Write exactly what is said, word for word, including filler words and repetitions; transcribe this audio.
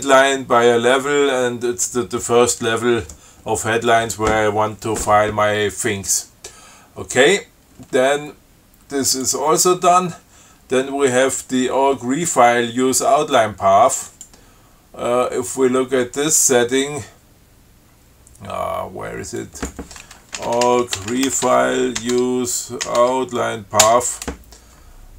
headline by a level, and it's the, the first level of headlines where I want to file my things. Okay, then this is also done. Then we have the org refile use outline path. Uh, if we look at this setting, uh, where is it? Org refile use outline path.